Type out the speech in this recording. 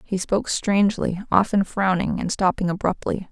He spoke strangely, often frowning and stopping abruptly.